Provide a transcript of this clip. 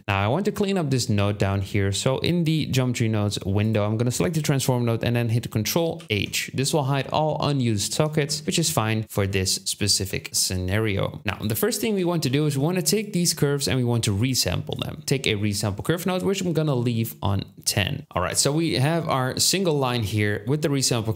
Now I want to clean up this node down here. So in the geometry nodes window, I'm going to select the transform node and then hit Ctrl H. This will hide all unused sockets, which is fine for this specific scenario. Now, the first thing we want to do is we want to take these curves and we want to resample them. Take a resample curve node, which I'm going to leave on 10. All right, so we have our single line here with the resample